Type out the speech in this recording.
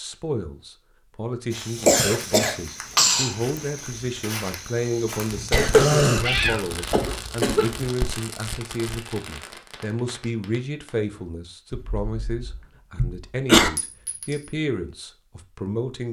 spoils politicians and great bosses who hold their position by playing upon the self-interest of their followers and the ignorance and apathy of the public. There must be rigid faithfulness to promises and, at any rate, the appearance of promoting